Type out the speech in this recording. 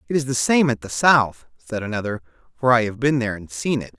"It is the same at the south," said another, "for I have been there and seen it."